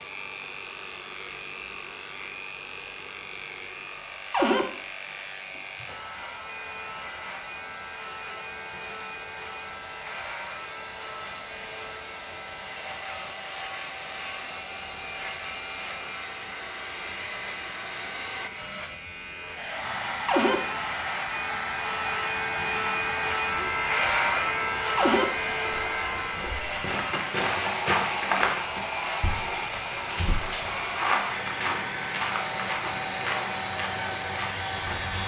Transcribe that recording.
(no speech)